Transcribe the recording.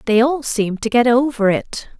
They all seemed to get over it.